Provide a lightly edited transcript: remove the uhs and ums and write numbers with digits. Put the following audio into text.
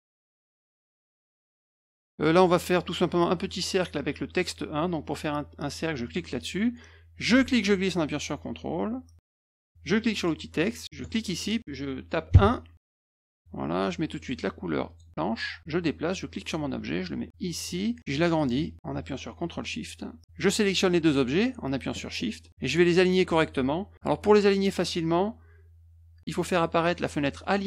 Là, on va faire tout simplement un petit cercle avec le texte 1. Donc pour faire un cercle, je clique là-dessus. Je clique, je glisse en appuyant sur CTRL. Je clique sur l'outil texte. Je clique ici, puis je tape 1. Voilà, je mets tout de suite la couleur blanche. Je déplace, je clique sur mon objet, je le mets ici. Puis je l'agrandis en appuyant sur CTRL-SHIFT. Je sélectionne les deux objets en appuyant sur SHIFT. Et je vais les aligner correctement. Alors pour les aligner facilement, il faut faire apparaître la fenêtre Aligner